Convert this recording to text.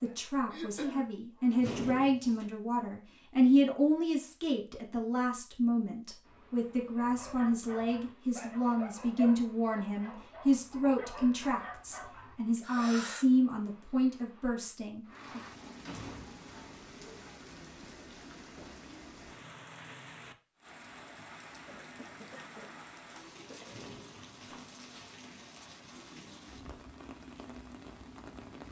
The trap was heavy and had dragged him under water, and he had only escaped at the last moment. With the grasp on his leg his lungs begin to warn him, his throat contracts, and his eyes seem on the point of bursting.